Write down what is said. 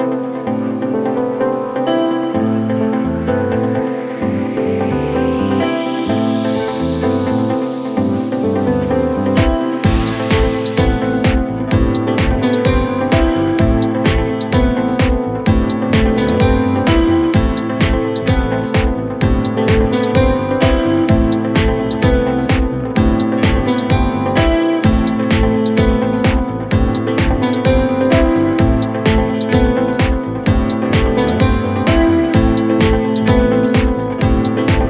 (no speech)